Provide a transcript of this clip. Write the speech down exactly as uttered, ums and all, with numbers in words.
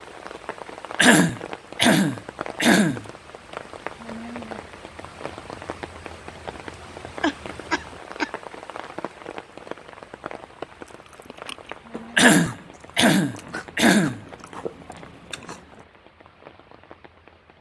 (no speech)